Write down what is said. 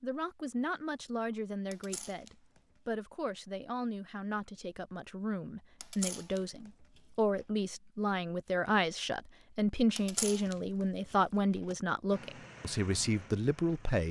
The rock was not much larger than their great bed, but of course they all knew how not to take up much room, and they were dozing. Or at least lying with their eyes shut, and pinching occasionally when they thought Wendy was not looking. He received the liberal pay